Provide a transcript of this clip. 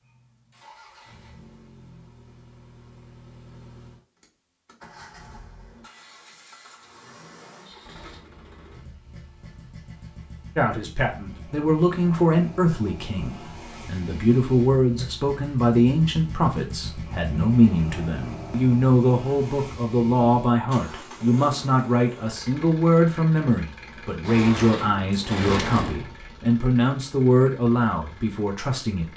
Out his patent, they were looking for an earthly king, and the beautiful words spoken by the ancient prophets had no meaning to them. You know the whole book of the law by heart. You must not write a single word from memory, but raise your eyes to your copy, and pronounce the word aloud before trusting it